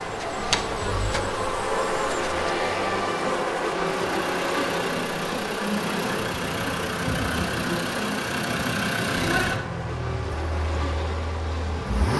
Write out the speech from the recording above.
(no speech)